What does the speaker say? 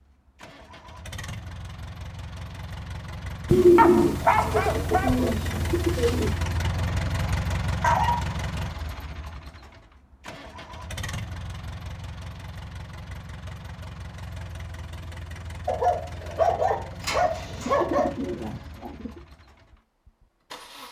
(no speech)